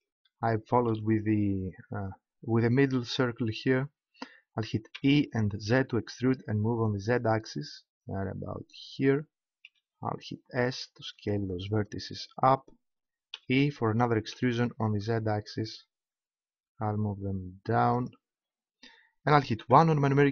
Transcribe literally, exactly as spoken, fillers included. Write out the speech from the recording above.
I followed with the uh, with a middle circle here. I'll hit E and Z to extrude and move on the Z axis at about here. I'll hit S to scale those vertices up. E for another extrusion on the Z axis. I'll move them down. And I'll hit one on my numeric